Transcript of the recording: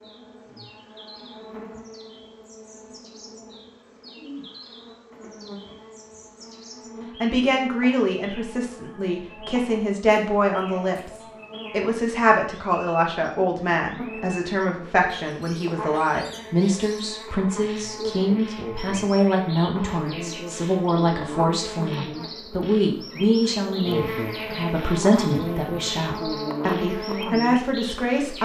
And began greedily and persistently kissing his dead boy on the lips. It was his habit to call Elisha old man, as a term of affection when he was alive. Ministers, princes, kings will pass away like mountain torrents, civil war like a forest flame. But we shall remain, have a presentiment that we shall. And as for disgrace,